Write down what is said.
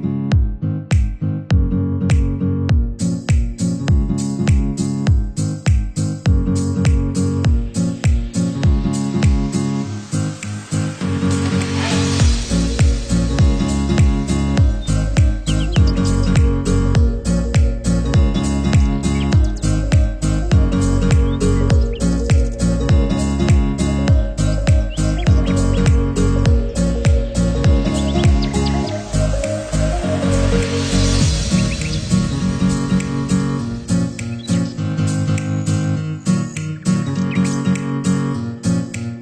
(no speech)